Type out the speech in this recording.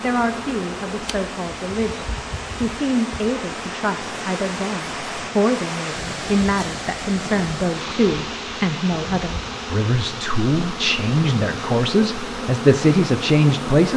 There are few of the so-called religious who seem able to trust either God or their neighbor in matters that concern those two and no other. Rivers too changed their courses as the cities have changed places?